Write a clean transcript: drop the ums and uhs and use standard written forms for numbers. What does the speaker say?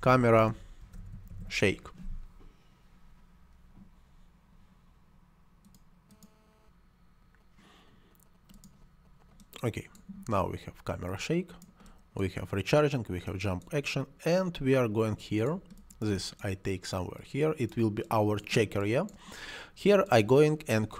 camera shake. Okay, now we have camera shake, we have recharging, we have jump action, and we are going here. This I take somewhere here, it will be our checker, yeah. Here I going and